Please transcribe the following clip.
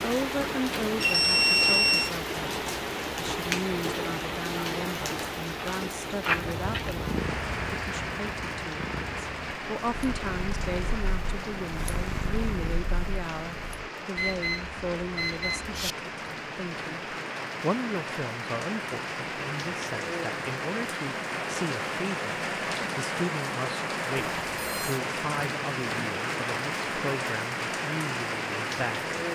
Over and over had she told herself that, as she mused around a diamond embrace in a brown study without the light, because she hated toilets, or oftentimes gazing out of the window dreamily by the hour, the rain falling on the rusty bucket, thinking. One of your films are unfortunate in this sense that in order to see a fever, the student must wait through 5 other years of a mixed program that usually is bad.